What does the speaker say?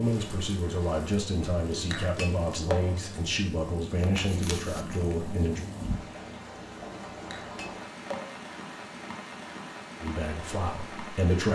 Let's proceed to arrive just in time to see Captain Bob's legs and shoe buckles vanish into the trapdoor in the bag of flour and the trap.